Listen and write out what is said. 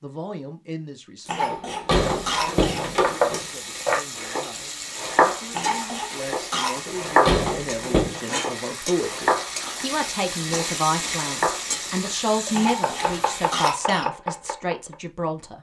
the volume in this respect. You are taking north of Iceland, and the shoals never reach so far south as the Straits of Gibraltar.